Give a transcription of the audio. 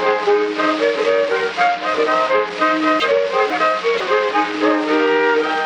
(no speech)